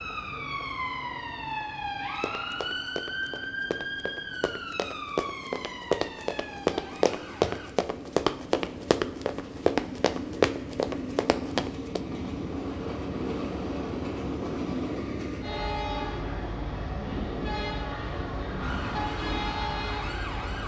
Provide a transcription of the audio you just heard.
(no speech)